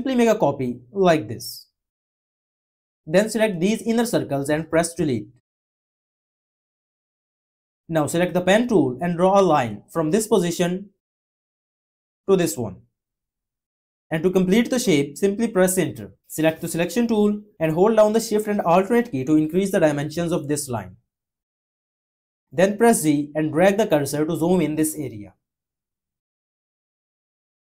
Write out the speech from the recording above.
Simply make a copy like this. Then select these inner circles and press delete. Now select the pen tool and draw a line from this position to this one. And to complete the shape, simply press enter. Select the selection tool and hold down the shift and alternate key to increase the dimensions of this line. Then press Z and drag the cursor to zoom in this area.